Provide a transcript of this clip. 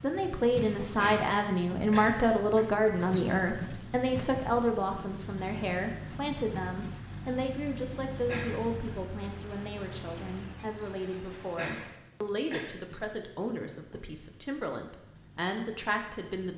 Then they played in a side avenue and marked out a little garden on the earth, and they took elder blossoms from their hair, planted them, and they grew just like those the old people planted when they were children, as related before. Related to the present owners of the piece of timberland, and the tract had been the